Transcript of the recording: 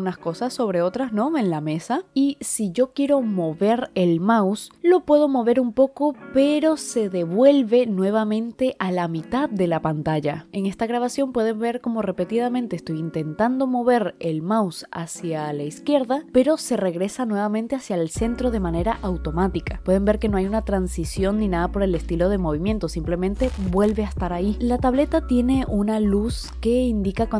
unas cosas sobre otras, ¿no? En la mesa. Y si yo quiero mover el mouse, lo puedo mover un poco, pero se devuelve nuevamente a la mitad de la pantalla. En esta grabación pueden ver como repetidamente estoy intentando mover el mouse hacia la izquierda, pero se regresa nuevamente hacia el centro de manera automática. Pueden ver que no hay una transición ni nada por el estilo de movimiento, simplemente vuelve a estar ahí. La tableta tiene una luz que indica cuando